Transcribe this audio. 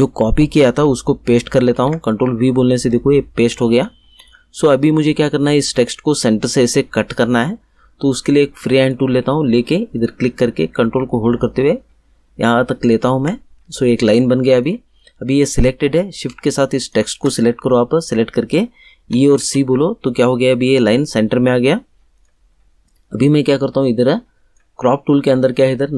जो कॉपी किया था उसको पेस्ट कर लेता हूँ। कंट्रोल V बोलने से देखो ये पेस्ट हो गया। सो अभी मुझे क्या करना है, इस टेक्स्ट को सेंटर से ऐसे कट करना है। तो उसके लिए एक फ्री हैंड टूल लेता हूँ, लेके इधर क्लिक करके कंट्रोल को होल्ड करते हुए यहाँ तक लेता हूँ मैं। सो एक लाइन बन गया। अभी ये सिलेक्टेड है। शिफ्ट के साथ इस टेक्स्ट को सिलेक्ट करो आप, सिलेक्ट करके E और C बोलो तो क्या हो गया, अभी ये लाइन सेंटर में आ गया। अभी मैं क्या करता हूँ, इधर क्रॉप टूल के अंदर क्या है, इधर